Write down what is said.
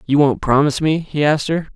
You won't promise me?" he asked her.